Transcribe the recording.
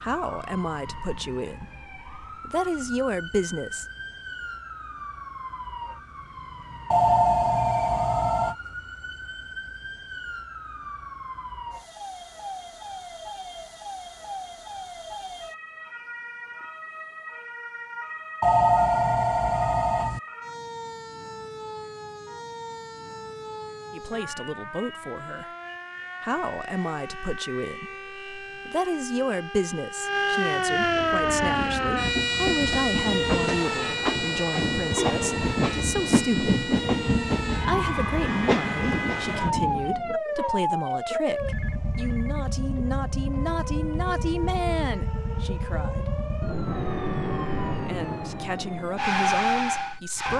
How am I to put you in? That is your business. He placed a little boat for her. How am I to put you in? That is your business, she answered, quite snappishly. I wish I hadn't gone either, rejoined the princess. It is so stupid. I have a great mind, she continued, to play them all a trick. You naughty, naughty, naughty, naughty man, she cried. And catching her up in his arms, he sprang